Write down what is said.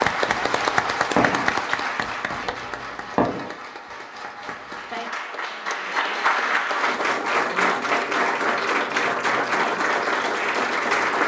(no speech)